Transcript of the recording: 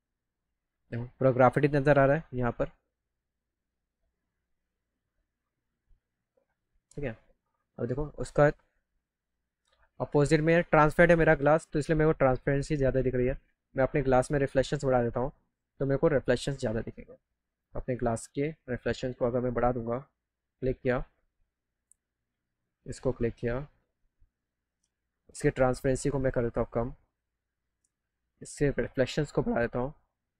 देखो पूरा ग्राफिटी नज़र आ रहा है यहाँ पर, ठीक है। अब देखो उसका अपोजिट में ट्रांसपेरेंट है मेरा ग्लास, तो इसलिए मेरे को ट्रांसपेरेंसी ज़्यादा दिख रही है। मैं अपने ग्लास में रिफ्लेक्शंस बढ़ा देता हूँ तो मेरे को रिफ्लेक्शंस ज़्यादा दिखेंगे। अपने ग्लास के रिफ्लेक्शंस को अगर मैं बढ़ा दूंगा, क्लिक किया, इसको क्लिक किया, इसकी ट्रांसपेरेंसी को मैं कर देता हूँ कम, इससे रिफ्लेक्शंस को बढ़ा देता हूँ,